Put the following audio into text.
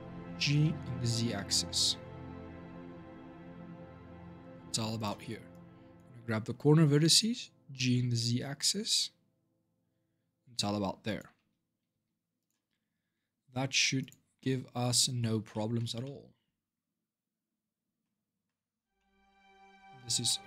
G and the Z-axis. It's all about here. I'm gonna grab the corner vertices, G and the Z-axis. It's all about there. That should give us no problems at all. This is